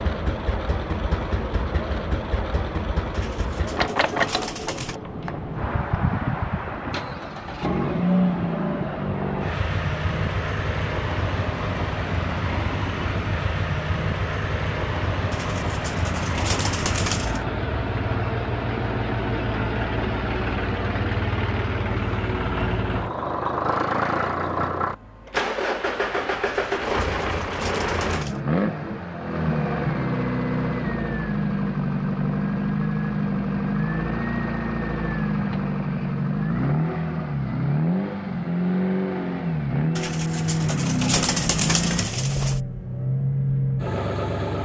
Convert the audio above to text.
(no speech)